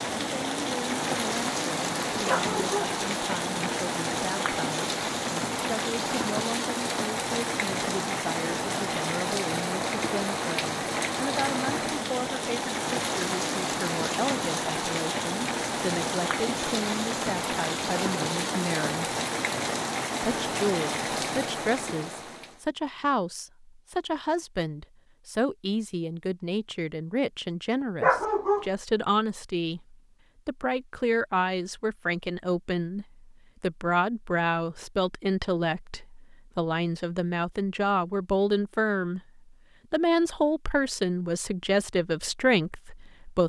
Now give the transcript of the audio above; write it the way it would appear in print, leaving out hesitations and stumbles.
The neglected queen was baptized by the name of Mary. Such jewels, such dresses, such a house, such a husband, so easy and good-natured and rich and generous, jested Honesty. The bright clear eyes were frank and open. The broad brow spelt intellect. The lines of the mouth and jaw were bold and firm. The man's whole person was suggestive of strength, both